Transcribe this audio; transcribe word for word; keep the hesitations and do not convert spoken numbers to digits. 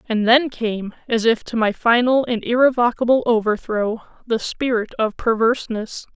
And then came, as if to my final and irrevocable overthrow, the spirit of perverseness.